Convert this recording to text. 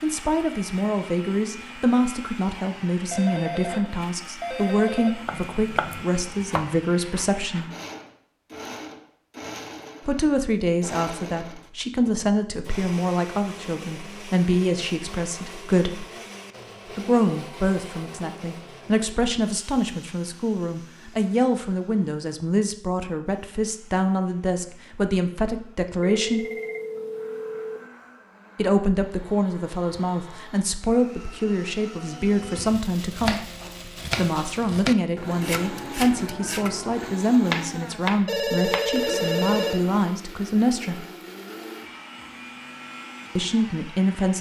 In spite of these moral vagaries, the master could not help noticing in her different tasks the working of a quick, restless, and vigorous perception. For 2 or 3 days after that, she condescended to appear more like other children, and be, as she expressed it, good. A groan burst from Xnacli, an expression of astonishment from the schoolroom, a yell from the windows as Liz brought her red fist down on the desk with the emphatic declaration. It opened up the corners of the fellow's mouth and spoiled the peculiar shape of his beard for some time to come. The master, on looking at it one day, fancied he saw a slight resemblance in its round, red cheeks and mild blue eyes to Clytemnestra. In inoffensive